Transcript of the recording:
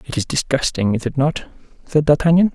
It is disgusting, is it not? Said D'Artagnan.